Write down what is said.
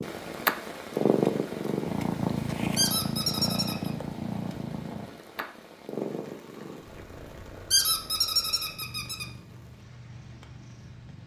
(no speech)